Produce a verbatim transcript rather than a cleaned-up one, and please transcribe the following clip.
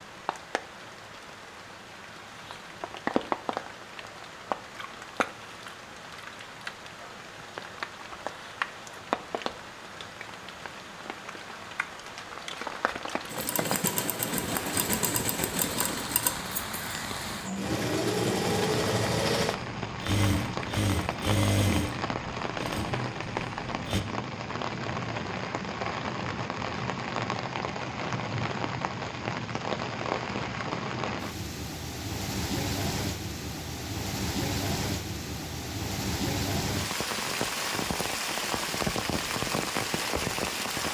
(no speech)